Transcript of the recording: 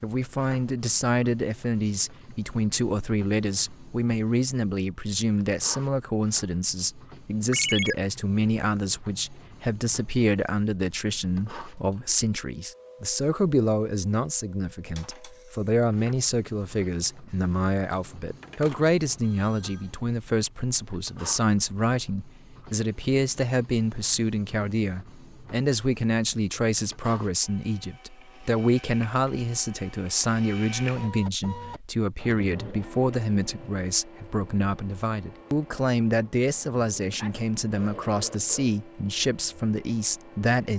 If we find decided affinities between 2 or 3 letters, we may reasonably presume that similar coincidences existed as to many others which have disappeared under the attrition of centuries. The circle below is not significant, for there are many circular figures in the Maya alphabet. How great is the analogy between the first principles of the science of writing, as it appears to have been pursued in Chaldea, and as we can actually trace its progress in Egypt, that we can hardly hesitate to assign the original invention to a period before the Hamitic race had broken up and divided. Who claim that their civilization came to them across the sea in ships from the east, that is,